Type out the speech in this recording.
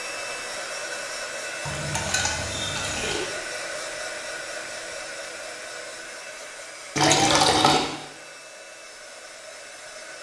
(no speech)